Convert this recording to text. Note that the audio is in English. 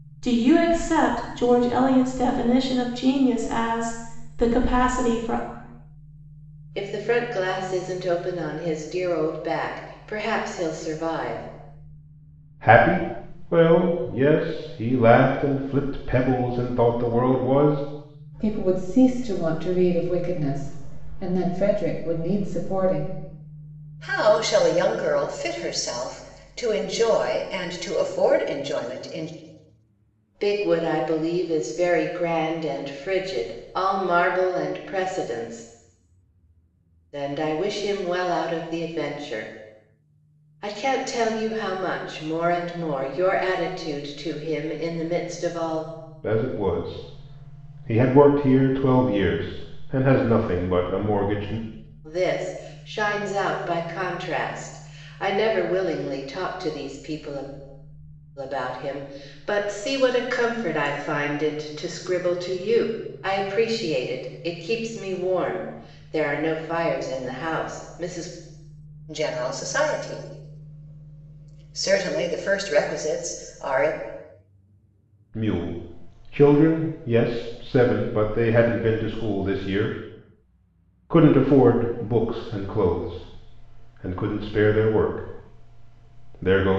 Do you accept George Eliot's definition of genius as the capacity for... If the front glass isn't open on his dear old back, perhaps he'll survive. Happy? Well, yes, he laughed and flipped pebbles and thought the world was... People would cease to want to read of wickedness, and then Frederick would need supporting. How shall a young girl fit herself to enjoy and to afford enjoyment in... Bigwood, I believe, is very grand and frigid, all marble and precedence. And I wish him well out of the adventure. I can't tell you how much, more and more, your attitude to him in the midst of all... As it was. He had worked here 12 years, and has nothing but a mortgage. This shines out by contrast. I never willingly talk to these people about him, but see what a comfort I find it to scribble to you. I appreciate it. It keeps me warm. There are no fires in the house. Mrs. General Society. Certainly the first requisites are... Mule. Children, yes, 7, but they hadn't been to school this year. Couldn't afford books and clothes, and couldn't spare their work. There goes